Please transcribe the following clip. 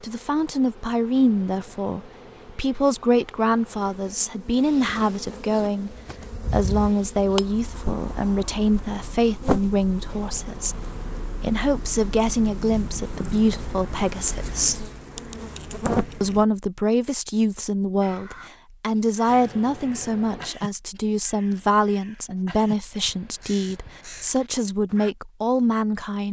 To the fountain of Pirene, therefore, people's great-grandfathers had been in the habit of going, as long as they were youthful and retained their faith in winged horses, in hopes of getting a glimpse at the beautiful Pegasus. He was one of the bravest youths in the world, and desired nothing so much as to do some valiant and beneficent deed, such as would make all mankind